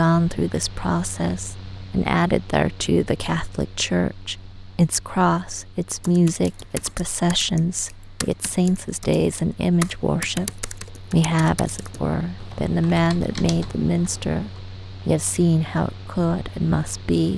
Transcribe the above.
gone through this process and added thereto the Catholic Church, its cross, its music, its processions, its saints' days and image worship. We have, as it were, been the man that made the minster. We have seen how it could and must be.